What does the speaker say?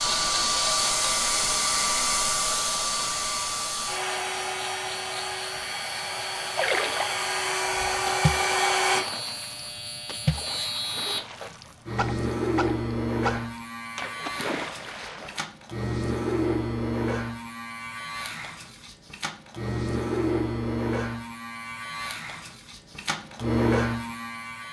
(no speech)